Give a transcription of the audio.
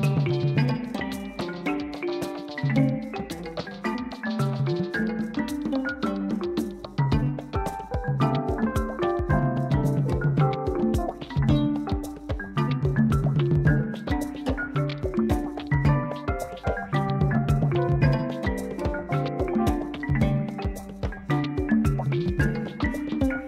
(no speech)